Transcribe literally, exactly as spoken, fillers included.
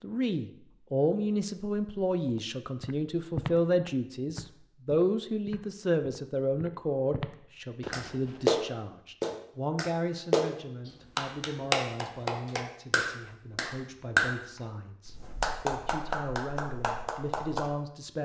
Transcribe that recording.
three. All municipal employees shall continue to fulfill their duties. Those who leave the service of their own accord shall be considered discharged. One garrison regiment, badly demoralised by long inactivity, had been approached by both sides. Chief Taro wrangling, lifted his arms despairingly.